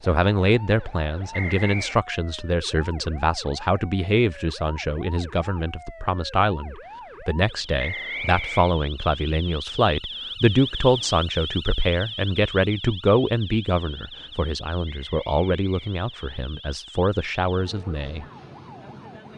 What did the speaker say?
So having laid their plans and given instructions to their servants and vassals how to behave to Sancho in his government of the Promised Island, the next day, that following Clavileño's flight, the Duke told Sancho to prepare and get ready to go and be governor, for his islanders were already looking out for him as for the showers of May.